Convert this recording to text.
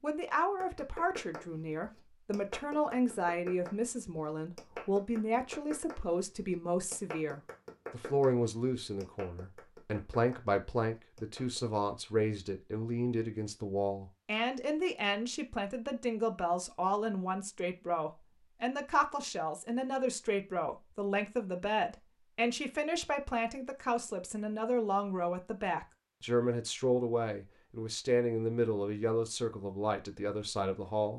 When the hour of departure drew near, the maternal anxiety of Mrs. Morland will be naturally supposed to be most severe. The flooring was loose in the corner, and plank by plank the two savants raised it and leaned it against the wall. And in the end she planted the dingle bells all in one straight row, and the cockle shells in another straight row, the length of the bed. And she finished by planting the cowslips in another long row at the back. German had strolled away and was standing in the middle of a yellow circle of light at the other side of the hall.